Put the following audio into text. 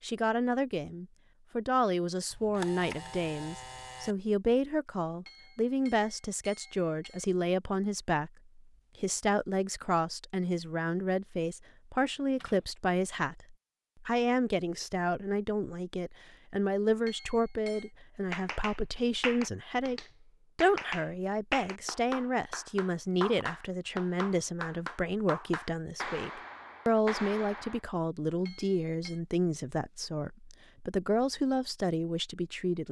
she got another game, for Dolly was a sworn knight of dames, so he obeyed her call, leaving Bess to sketch George as he lay upon his back, his stout legs crossed and his round red face partially eclipsed by his hat. "I am getting stout, and I don't like it, and my liver's torpid, and I have palpitations and headache." "Don't hurry, I beg. Stay and rest. You must need it after the tremendous amount of brain work you've done this week." Girls may like to be called little dears and things of that sort, but the girls who love study wish to be treated